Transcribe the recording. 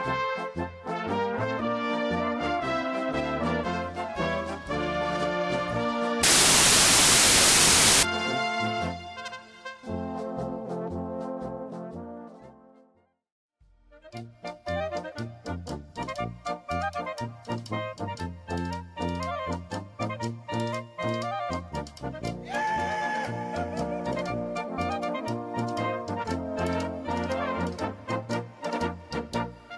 (no speech)